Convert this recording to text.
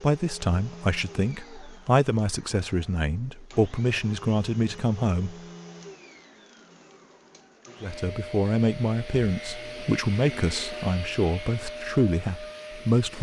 By this time, I should think, either my successor is named, or permission is granted me to come home. Letter before I make my appearance, which will make us, I am sure, both truly happy. Most